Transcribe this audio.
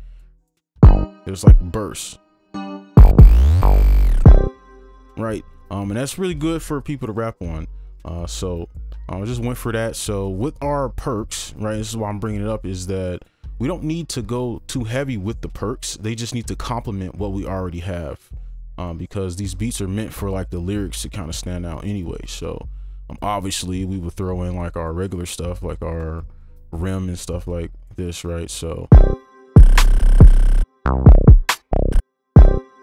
It was like bursts, right? And that's really good for people to rap on. So I just went for that. So with our perks, right, this is why I'm bringing it up, is that we don't need to go too heavy with the perks. They just need to complement what we already have, because these beats are meant for like the lyrics to kind of stand out anyway. So obviously we would throw in like our regular stuff, like our rim and stuff like this, right? So